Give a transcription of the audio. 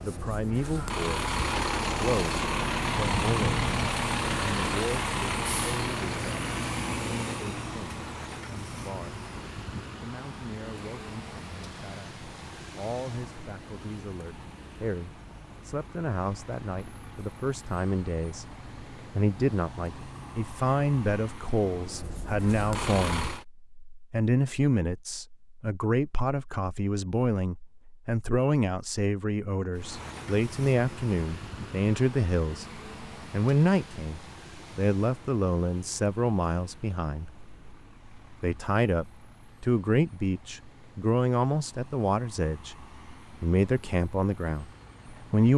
The primeval forest flows from Molo, and the wolf bark. The mountaineer woke instantly and sat up, all his faculties alert. Harry slept in a house that night for the first time in days, and he did not like it. A fine bed of coals had now formed, and in a few minutes a great pot of coffee was boiling and throwing out savory odors. Late in the afternoon, they entered the hills, and when night came, they had left the lowlands several miles behind. They tied up to a great beech growing almost at the water's edge, and made their camp on the ground. When you